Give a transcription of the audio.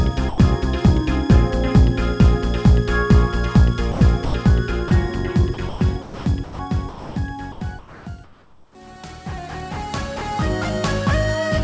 (no speech)